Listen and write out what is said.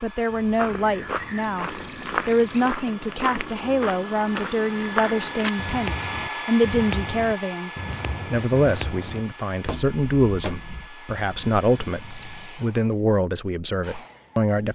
But there were no lights now. There was nothing to cast a halo round the dirty, weather-stained tents and the dingy caravans. Nevertheless, we seemed to find a certain dualism, perhaps not ultimate, within the world as we observe it. Our